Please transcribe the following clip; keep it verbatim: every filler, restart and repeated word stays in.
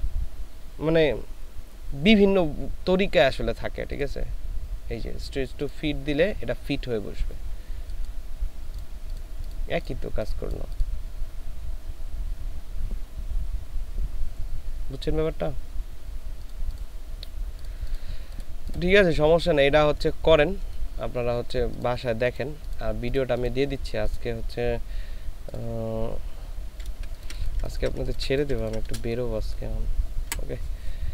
মানে বিভিন্ন তরিকা আসলে থাকে ঠিক আছে এই যে স্ট্রেচ টু ফিট দিলে এটা ফিট হয়ে বসবে একই তো কাজ করলো বুঝছেন ব্যাপারটা ঠিক আছে সমস্যা নেই এটা হচ্ছে করেন আপনারা হচ্ছে বাসায় দেখেন আর ভিডিওটা আমি দিয়ে দিচ্ছি আজকে হচ্ছে আজকে আপনাদের ছেড়ে দেব আমি একটু বেরোবো আজকে ওকে